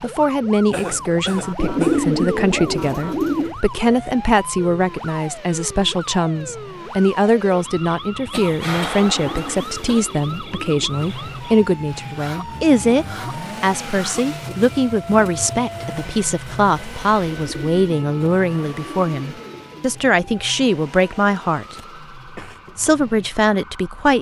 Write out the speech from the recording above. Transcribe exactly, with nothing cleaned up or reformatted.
The four had many excursions and picnics into the country together, but Kenneth and Patsy were recognized as especial chums, and the other girls did not interfere in their friendship except to tease them, occasionally, in a good-natured way. "Is it?" asked Percy, looking with more respect at the piece of cloth Polly was waving alluringly before him. "Sister, I think she will break my heart." Silverbridge found it to be quite